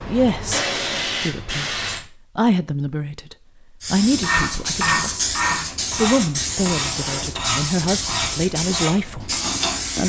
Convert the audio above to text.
Yes, he replied. I had them liberated. I needed people I could trust. The woman was thoroughly devoted to me, and her husband laid down his life for me.